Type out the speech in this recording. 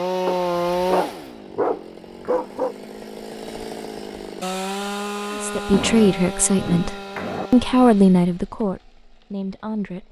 that betrayed her excitement. A cowardly knight of the court, named Andret,